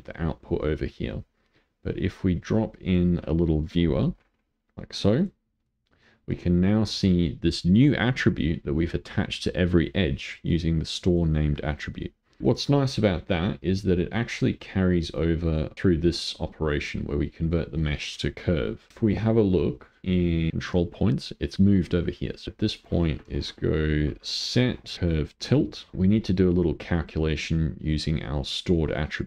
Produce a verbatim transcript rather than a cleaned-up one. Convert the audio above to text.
the output over here. But if we drop in a little viewer, like so, we can now see this new attribute that we've attached to every edge using the store named attribute. What's nice about that is that it actually carries over through this operation where we convert the mesh to curve. If we have a look in control points, it's moved over here. So at this point is go set curve tilt. We need to do a little calculation using our stored attribute.